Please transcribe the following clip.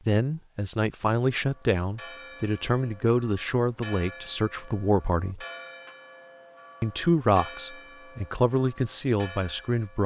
Then, as night finally shut down, they determined to go to the shore of the lake to search for the war party. Between two rocks, and cleverly concealed by a screen of